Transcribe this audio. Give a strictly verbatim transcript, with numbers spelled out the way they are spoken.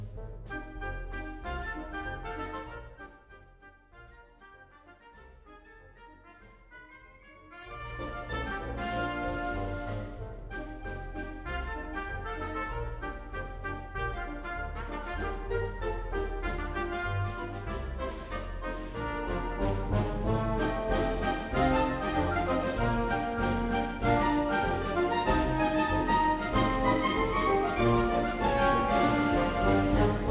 (no speech)